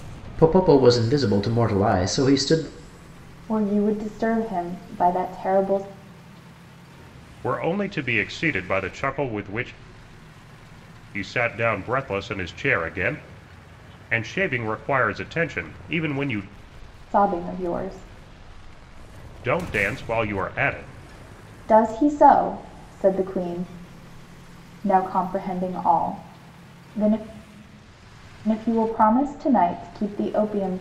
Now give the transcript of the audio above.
Popopo was invisible to mortal eyes, so he stood... Or you would disturb him by that terrible... Were only to be exceeded by the chuckle with which... He sat down breathless in his chair again. And shaving requires attention, even when you... Sobbing of yours. Don't dance while you are at it. Does he so? Said the Queen, now comprehending all. Then if you will promise tonight to keep the opium